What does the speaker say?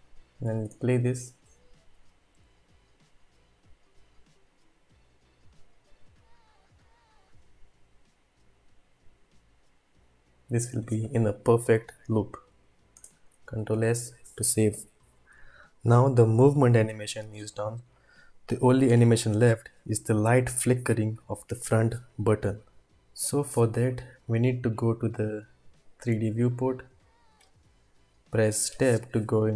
Then play this. This will be in a perfect loop. Ctrl S to save. Now the movement animation is done. The only animation left is the light flickering of the front button. So for that we need to go to the 3D viewport, press tab to go in